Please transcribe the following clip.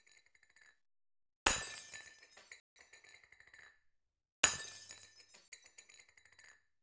(no speech)